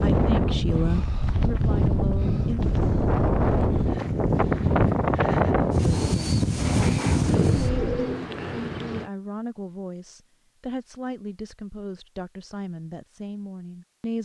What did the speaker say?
I think, Sheila, replied a low, ironical voice that had slightly discomposed Dr. Simon that same morning.